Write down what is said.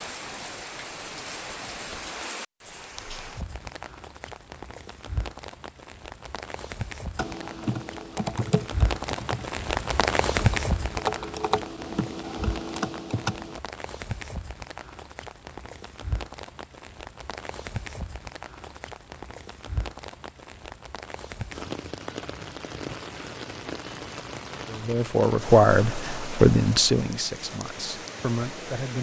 Therefore required for the ensuing 6 months.